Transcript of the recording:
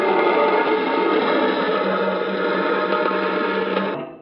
(no speech)